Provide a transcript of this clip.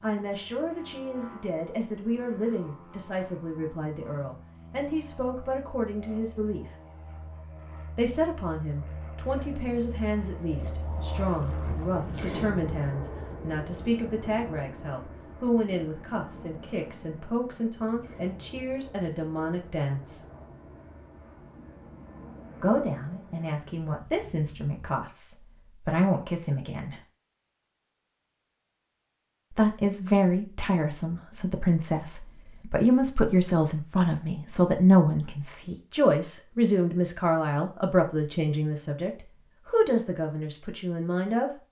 "I am as sure that she is dead as that we are living," decisively replied the Earl, and he spoke but according to his belief. They set upon him 20 pairs of hands at least, strong, rough, determined hands, not to speak of the Tagrags' help, who went in with cuffs and kicks and pokes and taunts and cheers and a demonic dance. "Go down and ask him what this instrument costs, but I won't kiss him again." "That is very tiresome," said the Princess, "but you must put yourselves in front of me so that no one can see." "Joyce," resumed Miss Carlyle, abruptly changing the subject, "who does the governess put you in mind of?"